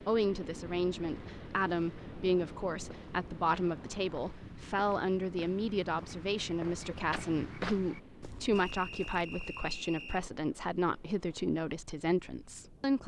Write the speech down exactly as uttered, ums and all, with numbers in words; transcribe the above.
Owing to this arrangement, Adam, being of course at the bottom of the table, fell under the immediate observation of Mister Casson, who, too much occupied with the question of precedence, had not hitherto noticed his entrance.